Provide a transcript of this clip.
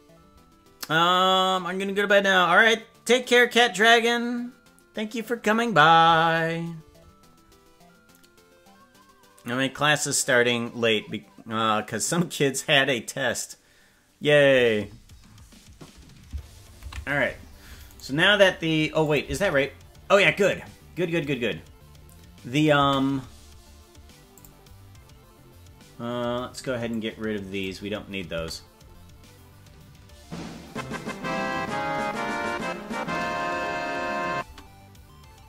I'm gonna go to bed now. Alright, take care, Cat Dragon. Thank you for coming by. My class is starting late because some kids had a test. Yay. Alright. So now that the... Oh, wait. Is that right? Oh, yeah. Good. Good. The, let's go ahead and get rid of these. We don't need those.